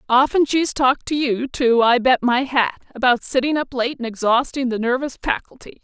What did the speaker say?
Often she's talked to you, too, I bet my hat, about sitting up late and exhausting the nervous faculty.